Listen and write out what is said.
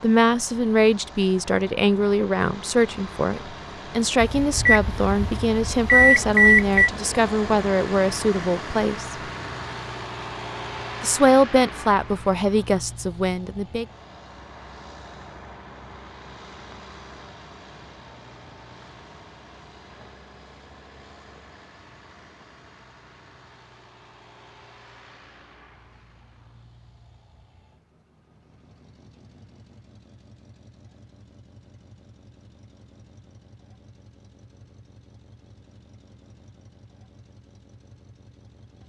The mass of enraged bees darted angrily around, searching for it, and striking the scrub thorn began a temporary settling there to discover whether it were a suitable place. The swale bent flat before heavy gusts of wind, and the big